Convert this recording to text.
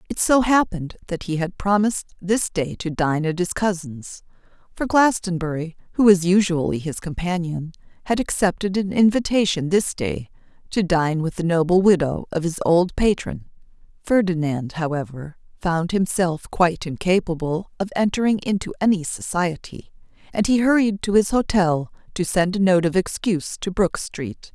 It so happened that he had promised this day to dine at his cousin's, for Glastonbury, who was usually his companion, had accepted an invitation this day to dine with the noble widow of his old patron. Ferdinand, however, found himself quite incapable of entering into any society, and he hurried to his hotel to send a note of excuse to Brook Street.